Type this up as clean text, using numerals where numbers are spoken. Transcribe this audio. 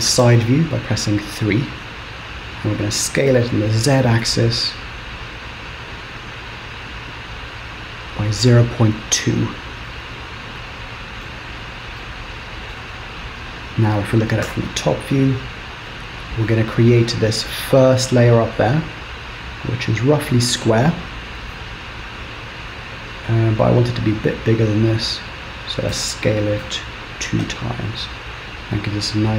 side view by pressing 3. And we're going to scale it in the Z axis by 0.2. Now if we look at it from the top view, we're going to create this first layer up there, which is roughly square, but I want it to be a bit bigger than this, so let's scale it 2 times. That gives us a nice